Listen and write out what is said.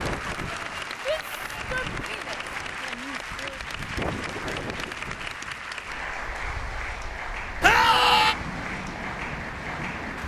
(no speech)